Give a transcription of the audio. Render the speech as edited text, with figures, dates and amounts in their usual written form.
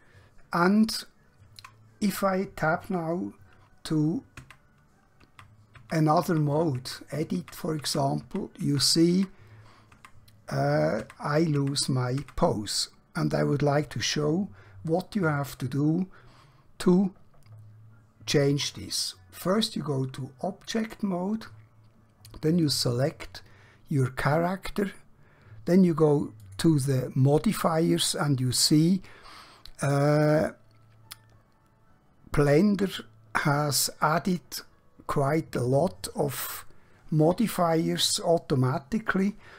And if I tap now to another mode, edit for example, you see I lose my pose. And I would like to show what you have to do to change this. First you go to object mode, then you select your character, then you go to the modifiers and you see Blender has added quite a lot of modifiers automatically.